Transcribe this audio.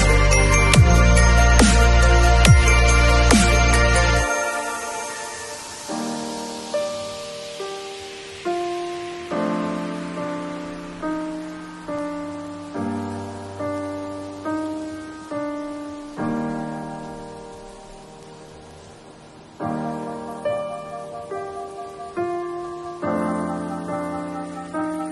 (no speech)